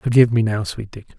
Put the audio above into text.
Forgive me now, sweet Dick.